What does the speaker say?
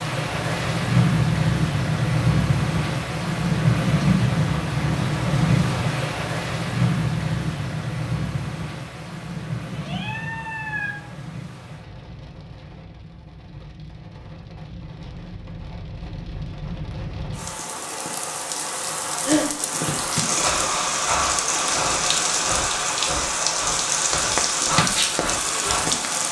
(no speech)